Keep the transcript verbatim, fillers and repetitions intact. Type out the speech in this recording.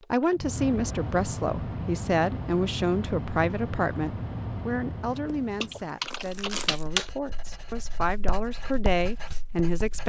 "I want to see Mister Breslow," he said, and was shown to a private apartment, where an elderly man sat, studying several reports. His salary was five dollars per day, and his expenses